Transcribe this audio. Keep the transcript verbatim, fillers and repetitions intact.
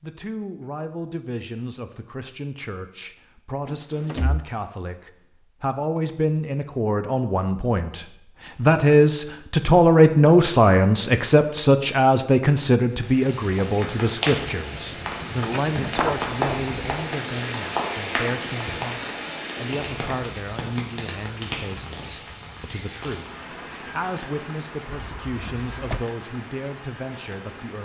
The two rival divisions of the Christian Church, Protestant and Catholic, have always been in accord on one point, that is, to tolerate no science except such as they considered to be agreeable to the Scriptures. The light of the torch radiated only their bayonets, their bearskin trunks, and the upper part of their uneasy and angry faces, to the truth, as witness the persecutions of those who dared to venture that the earth